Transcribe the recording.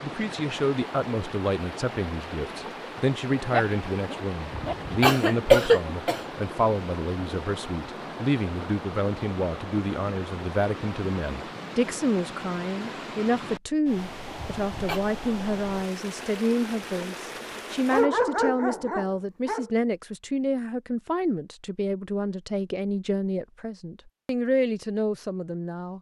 Lucrezia showed the utmost delight in accepting these gifts. Then she retired into the next room, leaning on the Pope's arm, and followed by the ladies of her suite, leaving the Duke of Valentinois to do the honors of the Vatican to the men. Dixon was crying, enough for two, but after wiping her eyes and steadying her voice, she managed to tell Mr. Bell that Mrs. Lennox was too near her confinement to be able to undertake any journey at present. Really to know some of them now.